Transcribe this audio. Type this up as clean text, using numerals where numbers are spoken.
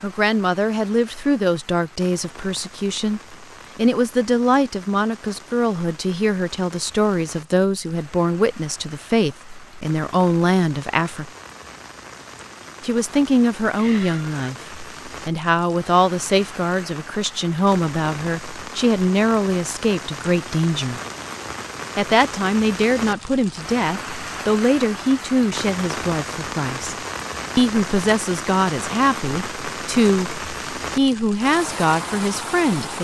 Her grandmother had lived through those dark days of persecution, and it was the delight of Monica's girlhood to hear her tell the stories of those who had borne witness to the faith in their own land of Africa. She was thinking of her own young life, and how, with all the safeguards of a Christian home about her, she had narrowly escaped a great danger. At that time they dared not put him to death, though later he too shed his blood for Christ. He who possesses God is happy. 2. He who has God for his friend